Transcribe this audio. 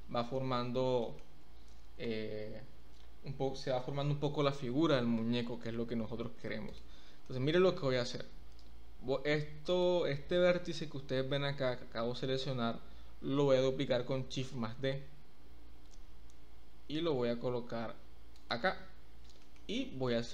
va formando se va formando un poco la figura del muñeco, que es lo que nosotros queremos. Entonces miren lo que voy a hacer. Este vértice que ustedes ven acá, que acabo de seleccionar, lo voy a duplicar con Shift más D y lo voy a colocar acá y voy a